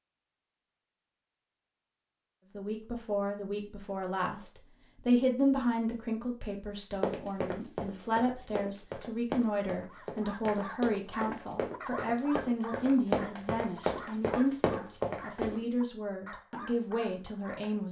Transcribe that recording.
The week before last. They hid them behind the crinkled paper stove ornament and fled upstairs to reconnoiter and to hold a hurried council, for every single Indian had vanished on the instant at their leader's word, not give way till her aim was